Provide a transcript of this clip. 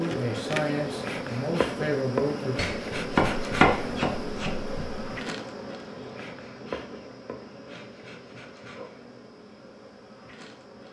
A science most favorable to